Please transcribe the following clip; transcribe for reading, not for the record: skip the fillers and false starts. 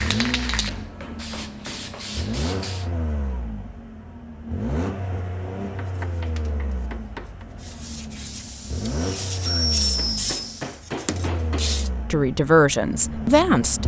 Diversions. Advanced.